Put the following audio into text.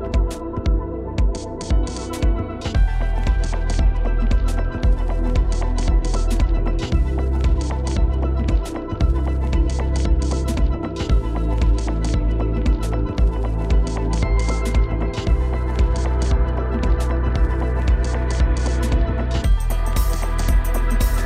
(no speech)